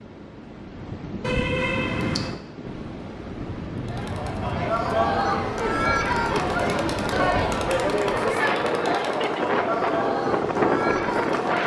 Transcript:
(no speech)